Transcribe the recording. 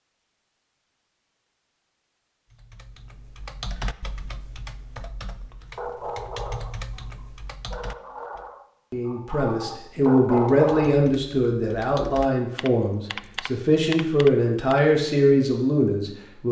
Being premised, it will be readily understood that outline forms sufficient for an entire series of lunas